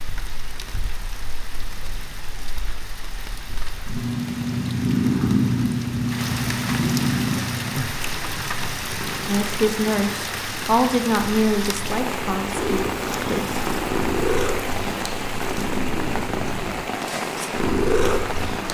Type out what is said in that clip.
Like his nurse, Paul did not merely dislike Vronsky.